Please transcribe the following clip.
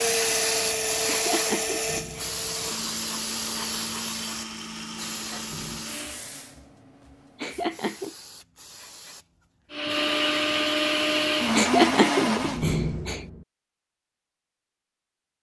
(no speech)